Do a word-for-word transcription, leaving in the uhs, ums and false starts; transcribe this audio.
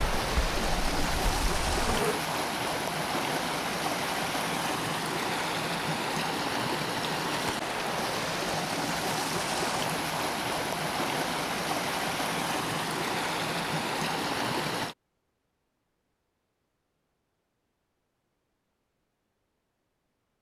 (no speech)